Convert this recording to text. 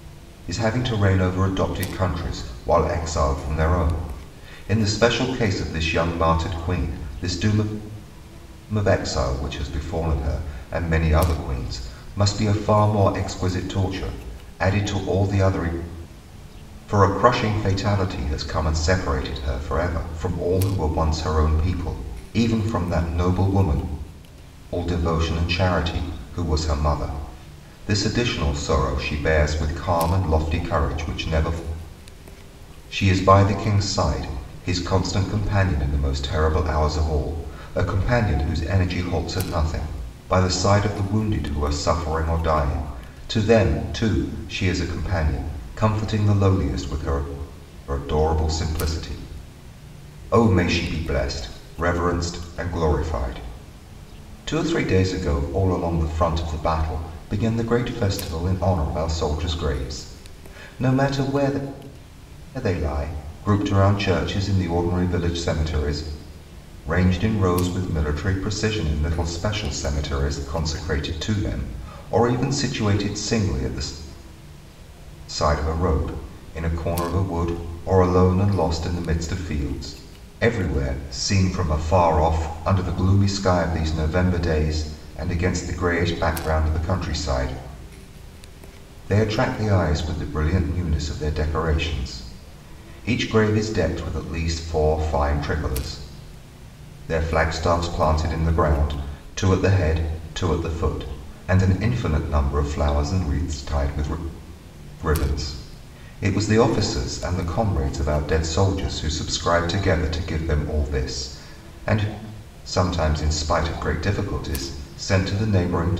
is having to reign over adopted countries while exiled from their own. In the special case of this young martyred queen, this doom of exile which has befallen her and many other queens must be a far more exquisite torture, added to all the other, for a crushing fatality has come and separated her forever from all who were once her own people, even from that noble woman, all devotion and charity, who was her mother. This additional sorrow she bears with calm and lofty courage which never falls. She is by the king's side, his constant companion in the most terrible hours of all, a companion whose energy halts at nothing, by the side of the wounded who are suffering or dying. To them, too, she is a companion, comforting the lowliest with her adorable simplicity. Oh, may she be blessed, reverenced, and glorified. 2 or 3 days ago, all along the front of the battle, began the great festival in honor of our soldiers' graves. No matter where they lie, grouped around churches in the ordinary village cemeteries, ranged in rows with military precision in little special cemeteries consecrated to them, or even situated singly at the side of a road, in a corner of a wood, or alone and lost in the midst of fields. Everywhere, seen from afar off, under the gloomy sky of these November days, and against the greyish background of the countryside, they attract the eyes with the brilliant newness of their decorations. Each grave is decked with at least 4 fine tricolours, their flagstaffs planted in the ground, 2 at the head, 2 at the foot, and an infinite number of flowers and wreaths tied with ribbons. It was the officers and the comrades of our dead soldiers who subscribed together to give them all this, and sometimes, in spite of great difficulties, sent to the neighbouring